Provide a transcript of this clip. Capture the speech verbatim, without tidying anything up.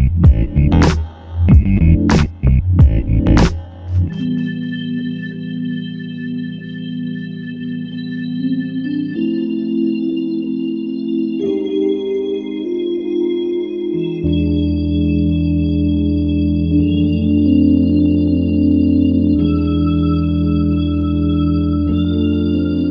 (no speech)